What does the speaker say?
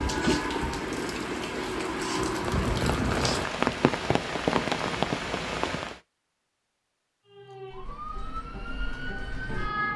(no speech)